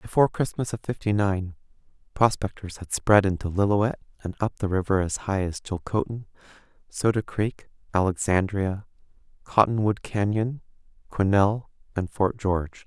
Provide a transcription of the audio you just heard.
Before Christmas of '59, prospectors had spread into Lillooet and up the river as high as Chilcotin, Soda Creek, Alexandria, Cottonwood Canyon, Quesnel, and Fort George.